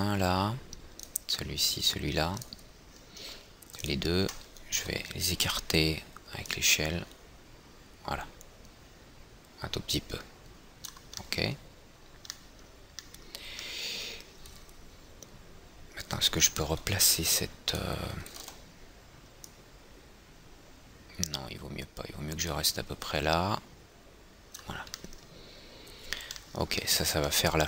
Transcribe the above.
Un là, celui-ci, celui-là. Les deux, je vais les écarter avec l'échelle. Voilà. Un tout petit peu. Ok. Maintenant, est-ce que je peux replacer cette... Non, il vaut mieux pas. Il vaut mieux que je reste à peu près là. Voilà. Ok, ça va faire la